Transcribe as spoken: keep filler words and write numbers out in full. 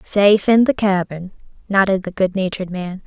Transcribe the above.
"Safe in the cabin," nodded the good-natured man.